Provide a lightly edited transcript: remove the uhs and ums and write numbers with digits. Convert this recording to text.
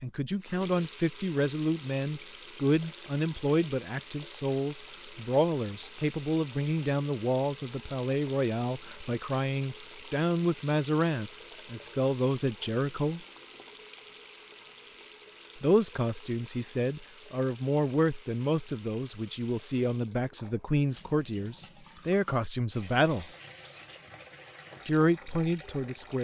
And could you count on 50 resolute men, good, unemployed but active souls, brawlers capable of bringing down the walls of the Palais Royal by crying, "Down with Mazarin," as fell those at Jericho? Those costumes, he said, are of more worth than most of those which you will see on the backs of the Queen's courtiers. They are costumes of battle. Curate pointed toward the square